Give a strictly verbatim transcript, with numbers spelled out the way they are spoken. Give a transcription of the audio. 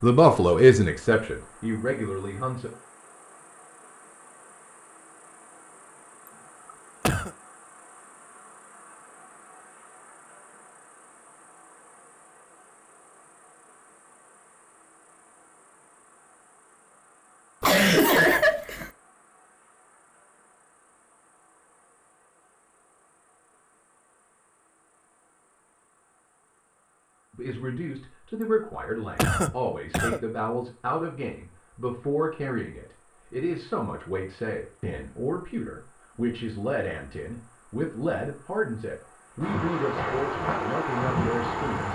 The buffalo is an exception. He regularly hunts it. Is reduced to the required length. Always take the bowels out of game before carrying it. It is so much weight saved. Tin or pewter, which is lead and tin, with lead hardens it. We breed of sportsmen milking up their spoons